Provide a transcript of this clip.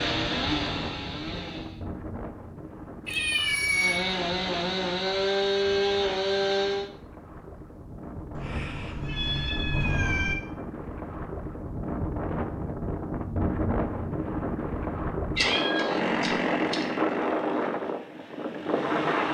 (no speech)